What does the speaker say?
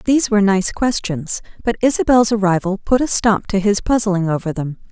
These were nice questions, but Isabel's arrival put a stop to his puzzling over them.